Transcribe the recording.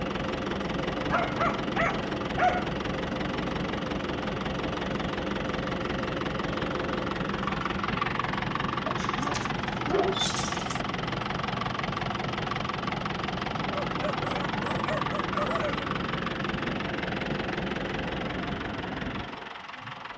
(no speech)